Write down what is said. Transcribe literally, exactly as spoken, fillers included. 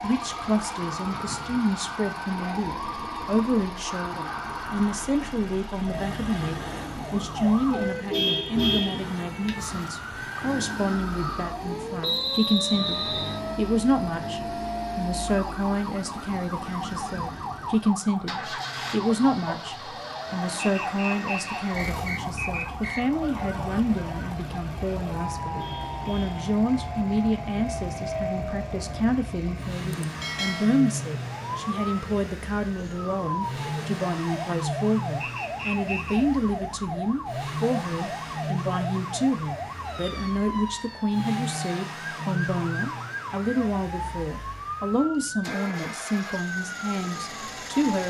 Rich clusters and festoons spread from the loop over each shoulder, and the central loop on the back of the neck was joined in a pattern of emblematic magnificence corresponding with back and front. She consented. It was not much, and was so kind as to carry the cash herself. She consented. It was not much, and was so kind as to carry the cash herself. The family had run down and become poor and rascally, one of Jean's immediate ancestors having practiced counterfeiting for a living, and Burma said she had employed the Cardinal de Rohan to buy the new place for her, and it had been delivered to him, for her, and by him to her. Read a note which the Queen had received from Burma a little while before, along with some ornaments sent by his hands to her